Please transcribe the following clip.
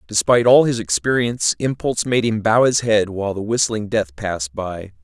Despite all his experience, impulse made him bow his head while the whistling death passed by.